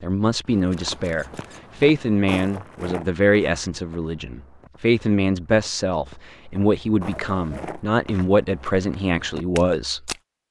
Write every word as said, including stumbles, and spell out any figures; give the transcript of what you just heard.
there must be no despair. Faith in man was of the very essence of religion. Faith in man's best self, in what he would become, not in what at present he actually was.